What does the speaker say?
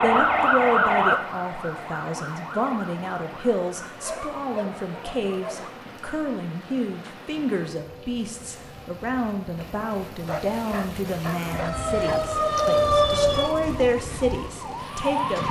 then up the road by the awful thousands, vomiting out of hills, sprawling from caves, curling huge fingers of beasts, around and about and down to the man cities, destroy their cities, take their